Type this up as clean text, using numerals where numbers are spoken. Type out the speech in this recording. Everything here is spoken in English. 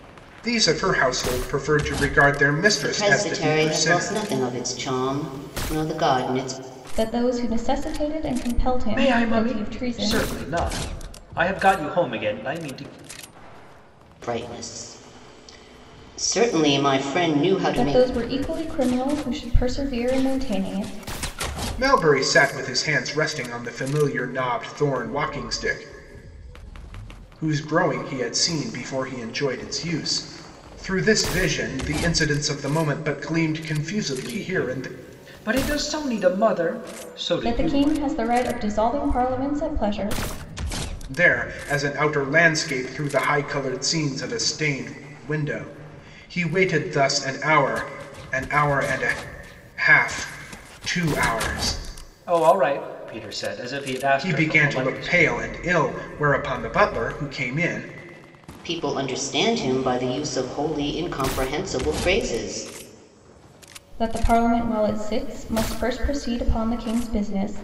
These of her household preferred to regard their mistress as the presbytery has lost nothing of its charm, nor the garden its... That those who necessitated and compelled him guilty of treason. Certainly not. I have got you home again, and I mean to... Brightness. Certainly my friend knew how to make... That those were equally criminal who should persevere in maintaining it. Malbury sat with his hands resting on the familiar knobbed thorn walking stick, whose growing he had seen before he enjoyed its use. Through this vision, the incidents of the moment but gleamed confusedly here and there. But it does so need a mother, so that the king has the right of dissolving parliaments at pleasure. There, as an outer landscape through the high-colored scenes of a stained window, he waited thus an hour and a half, 2 hours. Oh, all right, Peter said, as if he had asked. He began to look pale and ill, whereupon the butler, who came in... People understand him by the use of wholly incomprehensible phrases. That the Parliament while it sits must first proceed upon the king's business,